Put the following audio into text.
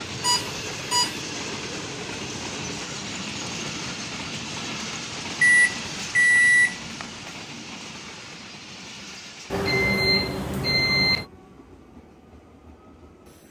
(no speech)